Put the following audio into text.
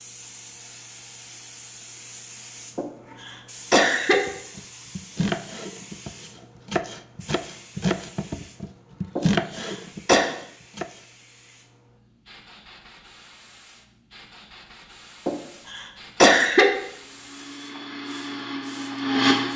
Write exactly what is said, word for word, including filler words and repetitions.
(no speech)